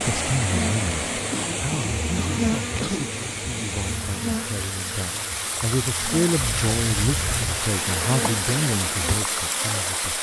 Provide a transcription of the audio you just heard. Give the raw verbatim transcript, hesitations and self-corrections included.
Qu'est-ce qu'il y a? And with a thrill of joy looked at the taker, how the demons reversed the